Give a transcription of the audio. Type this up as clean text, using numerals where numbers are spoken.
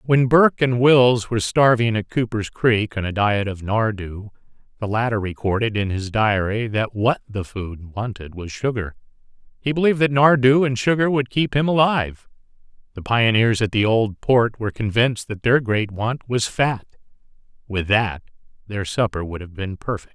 When Burke and Wills were starving at Cooper's Creek on a diet of nardoo, the latter recorded in his diary that what the food wanted was sugar. He believed that nardoo and sugar would keep him alive. The pioneers at the old port were convinced that their great want was fat. With that, their supper would have been perfect.